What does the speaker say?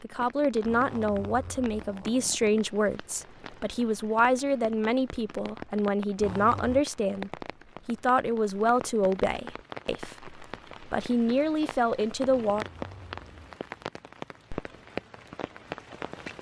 The cobbler did not know what to make of these strange words, but he was wiser than many people, and when he did not understand, he thought it was well to obey. But he nearly fell into the water.